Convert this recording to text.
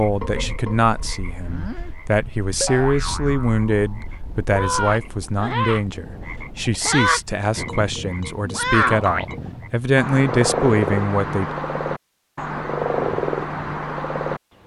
told that she could not see him, that he was seriously wounded, but that his life was not in danger. She ceased to ask questions or to speak at all, evidently disbelieving what they